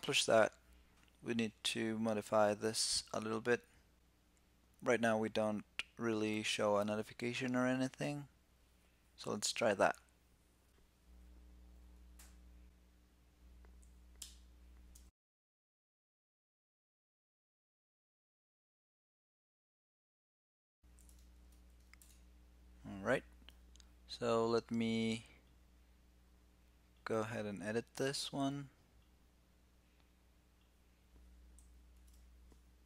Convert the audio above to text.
accomplish that, we need to modify this a little bit. Right now we don't really show a notification or anything, so let's try that. Alright, so let me go ahead and edit this one.